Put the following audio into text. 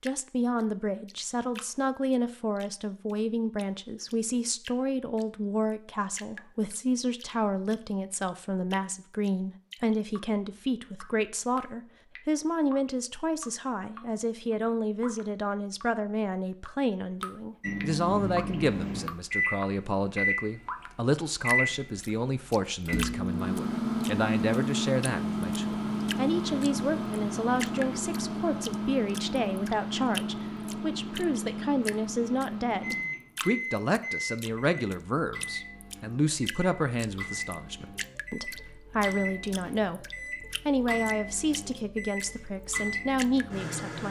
Just beyond the bridge, settled snugly in a forest of waving branches, we see storied old Warwick Castle, with Caesar's tower lifting itself from the massive green. And if he can defeat with great slaughter, his monument is twice as high, as if he had only visited on his brother man a plain undoing. "It is all that I can give them," said Mr. Crawley apologetically. "A little scholarship is the only fortune that has come in my way, and I endeavor to share that with my children." And each of these workmen is allowed to drink 6 quarts of beer each day without charge, which proves that kindliness is not dead. Greek delectus and the irregular verbs. And Lucy put up her hands with astonishment. I really do not know. Anyway, I have ceased to kick against the pricks and now meekly accept my